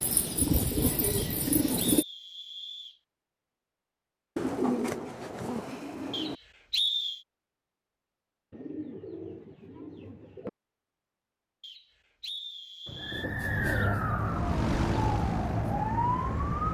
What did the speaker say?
(no speech)